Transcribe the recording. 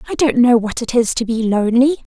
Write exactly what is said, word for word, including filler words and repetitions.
I don't know what it is to be lonely.